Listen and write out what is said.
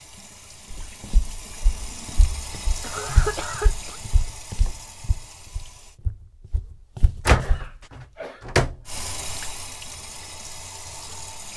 (no speech)